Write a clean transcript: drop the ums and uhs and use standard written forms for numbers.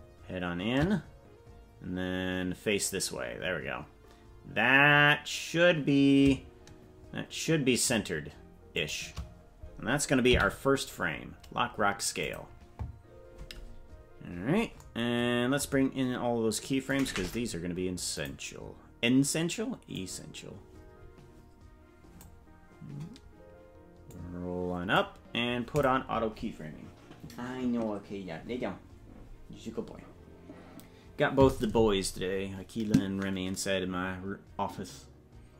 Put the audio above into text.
Head on in. And then face this way. There we go. That should be centered-ish. And that's going to be our first frame. Lock, rock, scale. Alright. And let's bring in all of those keyframes because these are going to be essential. Essential? Essential. Roll on up and put on auto keyframing. I know, okay, yeah. There you go. You're a good boy. Got both the boys today, Akila and Remy, inside of my office.